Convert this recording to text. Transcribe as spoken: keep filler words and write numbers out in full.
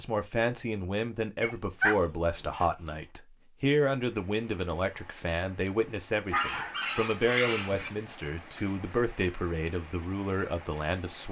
more fancy and whim than ever before blessed a hot night. Here, under the wind of an electric fan, they witness everything, from a burial in Westminster to the birthday parade of the ruler of the land of Swat.